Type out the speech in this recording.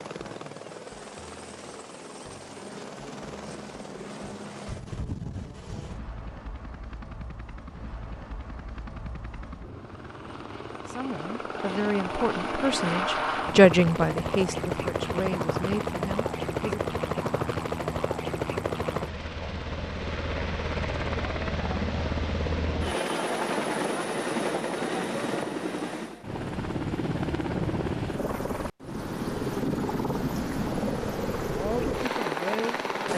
Someone, a very important personage, judging by the haste with which way was made for him,